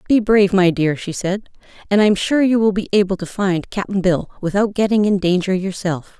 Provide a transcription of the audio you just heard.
"Be brave, my dear," she said, "and I'm sure you will be able to find Cap'n Bill without getting in danger yourself."